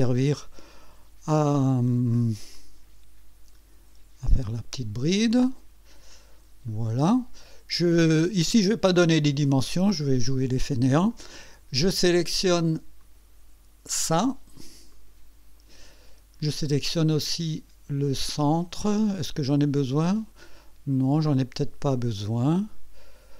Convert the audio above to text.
servir à faire la petite bride. Voilà. Ici je ne vais pas donner les dimensions, je vais jouer les fainéants. Je sélectionne ça. Je sélectionne aussi le centre. Est-ce que j'en ai besoin? Non, j'en ai peut-être pas besoin.